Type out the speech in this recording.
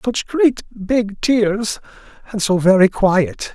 such great big tears, and so very quiet.